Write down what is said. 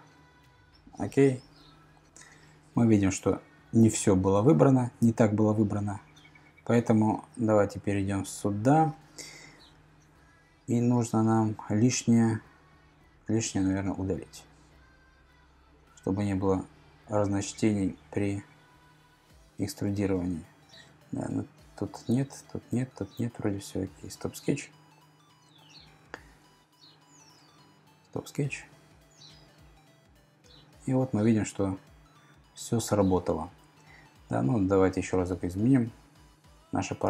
Окей. Мы видим, что не все было выбрано, не так было выбрано. Поэтому давайте перейдем сюда. И нужно нам лишнее, наверное, удалить. Чтобы не было разночтений при экструдировании. Да, ну, тут нет, вроде все окей. Стоп-скетч. Стоп-скетч. И вот мы видим, что все сработало. Да, ну давайте еще разок изменим наш аппарат.